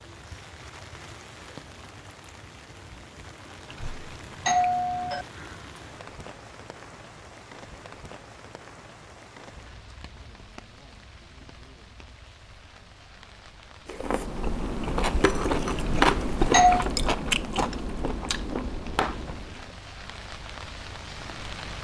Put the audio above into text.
(no speech)